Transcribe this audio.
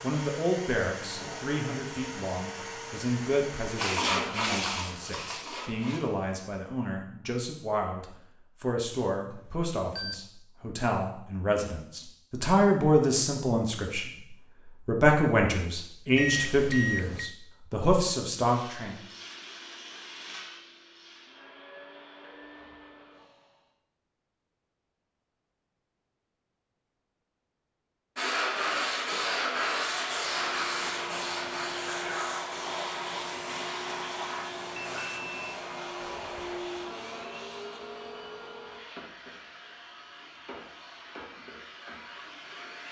One of the old barracks, 300 feet long, was in good preservation in 1906, being utilized by the owner, Joseph Wilde, for a store, post office, hotel, and residence. The tire bore this simple inscription: Rebecca Winters, aged 50 years, the hoofs of stock train.